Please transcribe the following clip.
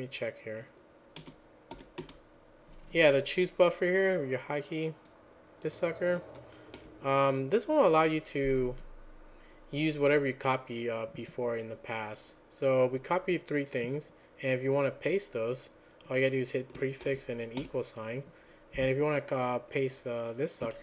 Let me check here. Yeah, the choose buffer here, your high key, this sucker. This will allow you to use whatever you copy before in the past. So we copied 3 things, and if you want to paste those, all you gotta do is hit prefix and an equal sign. And if you want to paste this sucker,